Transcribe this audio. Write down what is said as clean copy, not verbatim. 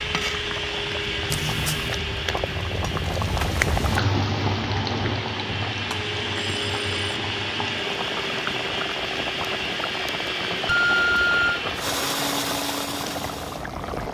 (no speech)